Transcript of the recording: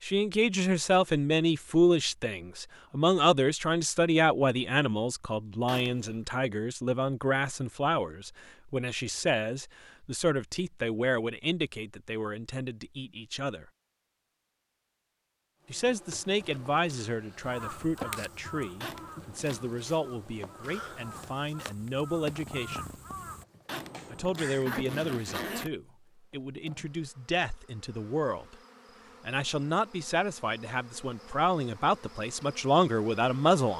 She engages herself in many foolish things, among others trying to study out why the animals, called lions and tigers, live on grass and flowers, when, as she says, the sort of teeth they wear would indicate that they were intended to eat each other. She says the snake advises her to try the fruit of that tree, and says the result will be a great and fine and noble education. I told her there would be another result, too. It would introduce death into the world. And I shall not be satisfied to have this one prowling about the place much longer without a muzzle on.